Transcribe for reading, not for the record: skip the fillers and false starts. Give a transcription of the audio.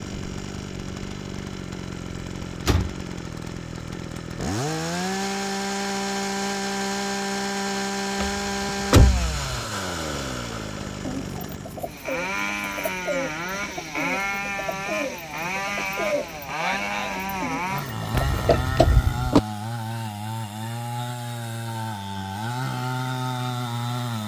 (no speech)